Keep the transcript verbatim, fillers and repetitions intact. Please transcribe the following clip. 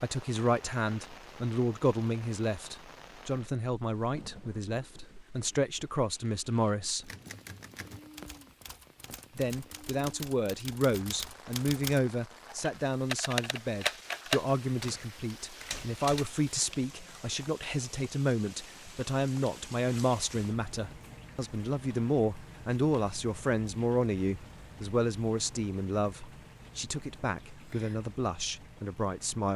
I took his right hand, and Lord Godalming his left. Jonathan held my right with his left, and stretched across to Mister Morris. Then, without a word, he rose, and moving over, sat down on the side of the bed. Your argument is complete, and if I were free to speak, I should not hesitate a moment, but I am not my own master in the matter. Husband, love you the more, and all us your friends more honour you, as well as more esteem and love. She took it back with another blush and a bright smile.